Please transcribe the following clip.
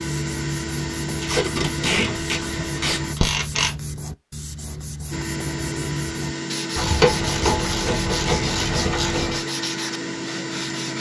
(no speech)